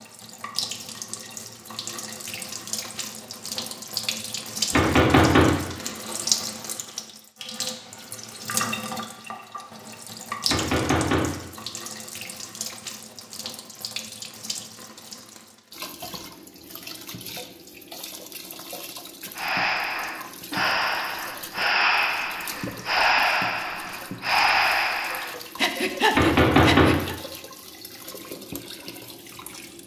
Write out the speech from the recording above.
(no speech)